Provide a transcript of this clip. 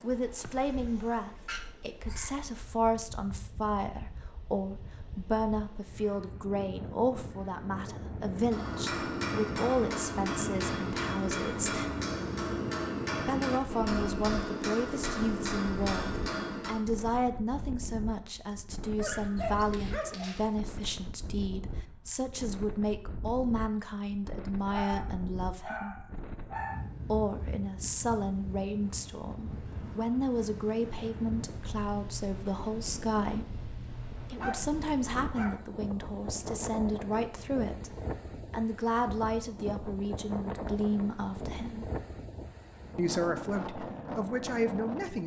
With its flaming breath it could set a forest on fire, or burn up a field of grain, or, for that matter, a village, with all its fences and houses. Bellerophon was one of the bravest youths in the world, and desired nothing so much as to do some valiant and beneficent deed, such as would make all mankind admire and love him. Or in a sullen rainstorm, when there was a grey pavement of clouds over the whole sky, it would sometimes happen that the winged horse descended right through it, and the glad light of the upper region would gleam after him. These are afloat, of which I have known nothing